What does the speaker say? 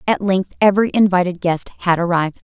At length every invited guest had arrived.